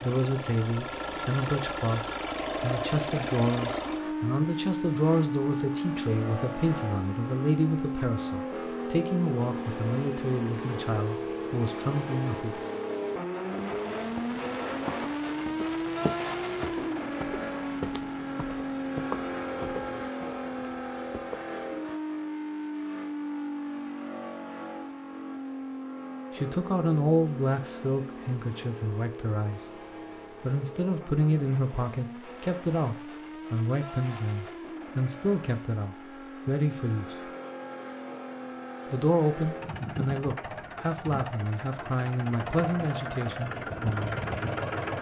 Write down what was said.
there was a table and a birch clock and a chest of drawers, and on the chest of drawers there was a tea tray with a painting on it of a lady with a parasol, taking a walk with a military-looking child who was trundling a hoop. She took out an old black silk handkerchief and wiped her eyes, but instead of putting it in her pocket, kept it out, and wiped them again, and still kept it out, ready for use. The door opened, and I looked, half laughing and half crying in my pleasant agitation, for my